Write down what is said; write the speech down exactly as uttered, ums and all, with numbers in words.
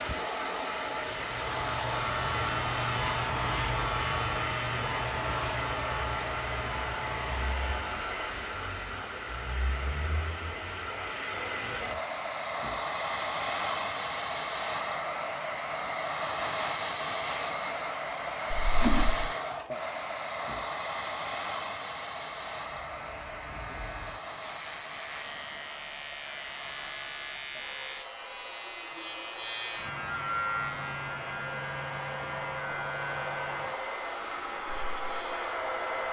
(no speech)